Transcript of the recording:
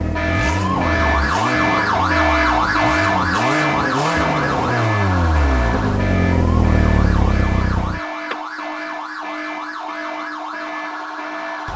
(no speech)